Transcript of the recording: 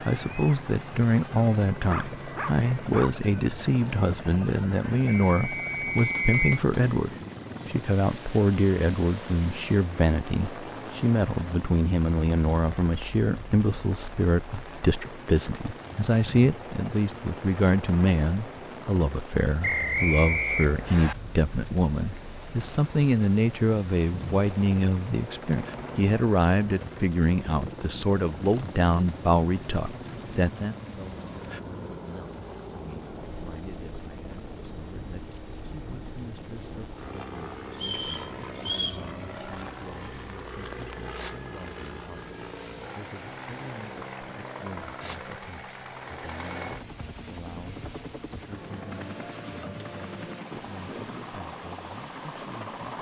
I suppose that during all that time I was a deceived husband, and that Leonora was pimping for Edward. She cut out poor dear Edward from sheer vanity. She meddled between him and Leonora from a sheer imbecile spirit of district visiting. As I see it, at least with regard to man, a love affair, love for any definite woman, is something in the nature of a widening of the experience. He had arrived at figuring out the sort of low-down Bowery talk that fellow would melt immediately, reminded as I had discovered that she was the mistress of Edward Simpson, who had managed to grow to a position so large in the house as of every next Wednesday at the table, the dining-room, the lounge, the church-room, the living room, and every part of what actually